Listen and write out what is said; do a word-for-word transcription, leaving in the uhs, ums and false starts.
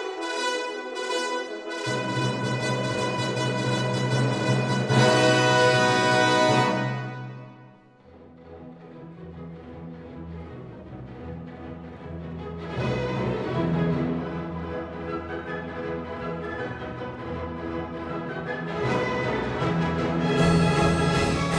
(no speech)